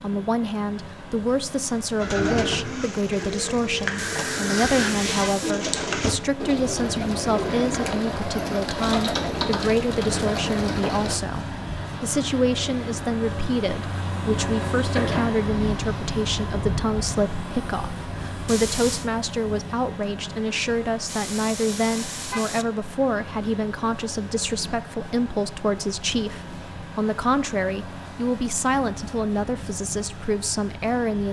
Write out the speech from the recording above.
On the one hand, the worse the censorable wish, the greater the distortion. On the other hand, however, the stricter the censor himself is at any particular time, the greater the distortion will be also. The situation is then repeated, which we first encountered in the interpretation of the tongue slip hiccough, where the Toastmaster was outraged and assured us that neither then nor ever before had he been conscious of disrespectful impulse towards his chief. On the contrary, you will be silent until another physicist proves some error in the